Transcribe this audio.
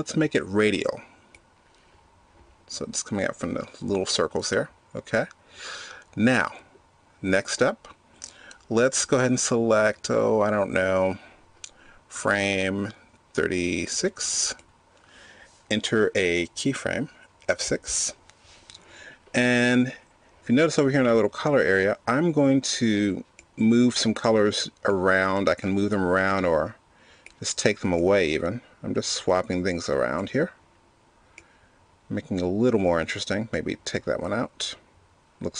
let's make it radial. So it's coming out from the little circles there. Okay. Now, next step, let's go ahead and select, I don't know, frame 36. Enter a keyframe, F6. And if you notice over here in our little color area, I'm going to move some colors around. I can move them around or just take them away even. I'm just swapping things around here, making it a little more interesting. Maybe take that one out. Looks